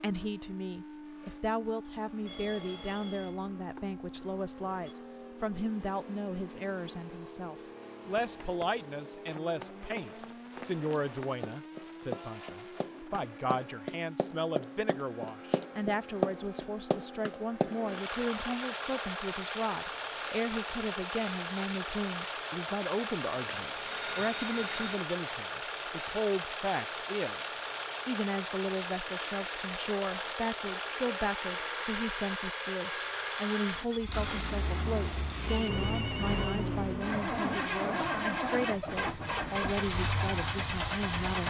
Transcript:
And he to me, "If thou wilt have me bear thee down there along that bank which lowest lies, from him thou'lt know his errors and himself." "Less politeness and less paint, Señora Duenna," said Sancho. "By God, your hands smell of vinegar wash." And afterwards was forced to strike once more the two entangled serpents with his rod, ere he could have again his manly plumes. It is not open to argument, or active in achievement of any kind. The cold fact is, even as the little vessel shoved from shore, backward, still backward, so he fences through, and when he wholly felt himself afloat, going on, mine eyes by rein impelled were, and straight I say, already we sight of distant land not